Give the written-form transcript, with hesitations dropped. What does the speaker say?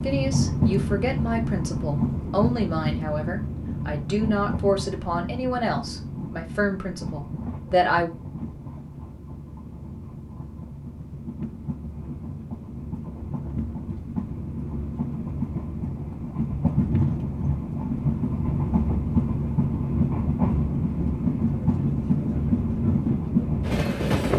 Phineas, you forget my principle. Only mine, however. I do not force it upon anyone else. My firm principle. That I...